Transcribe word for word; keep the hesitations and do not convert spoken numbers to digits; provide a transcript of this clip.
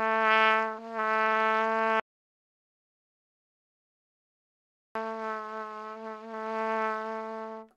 (no speech)